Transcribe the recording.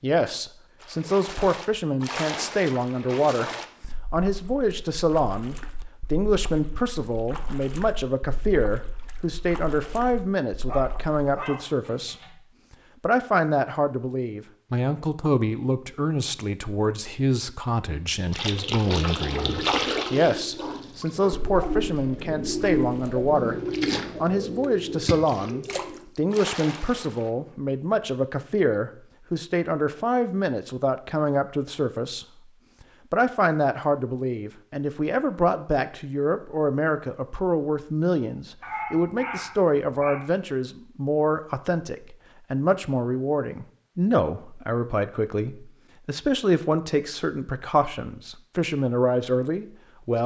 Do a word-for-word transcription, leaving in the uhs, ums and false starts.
Yes, since those poor fishermen can't stay long under water. On his voyage to Ceylon, the Englishman Percival made much of a Kaffir who stayed under five minutes without coming up to the surface. But I find that hard to believe. My Uncle Toby looked earnestly towards his cottage and his bowling green. Yes, since those poor fishermen can't stay long under water. On his voyage to Ceylon, the Englishman Percival made much of a Kaffir who stayed under five minutes without coming up to the surface. But I find that hard to believe. And if we ever brought back to Europe or America a pearl worth millions, it would make the story of our adventures more authentic and much more rewarding. No, I replied quickly. Especially if one takes certain precautions. Fisherman arrives early. Well,